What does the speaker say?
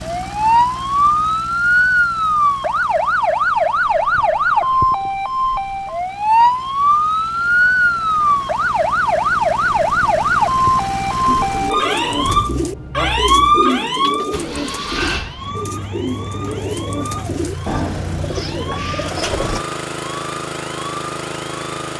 (no speech)